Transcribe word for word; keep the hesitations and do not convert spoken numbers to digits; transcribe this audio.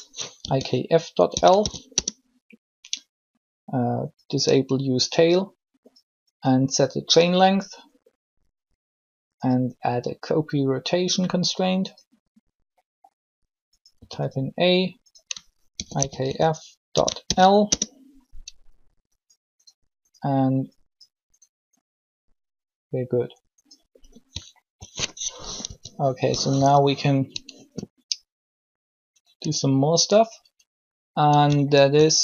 ikf.elf, uh, disable use tail, and set the chain length, and add a copy rotation constraint. Type in a ikf.l and we're good. Okay, so now we can do some more stuff, and that is